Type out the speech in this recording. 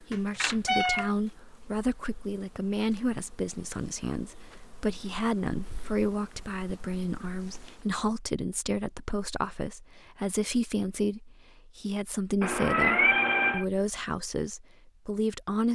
He marched into the town rather quickly, like a man who had business on his hands. But he had none, for he walked by the Brannan Arms and halted and stared at the post office, as if he fancied he had something to say there. Widows' houses, believed honest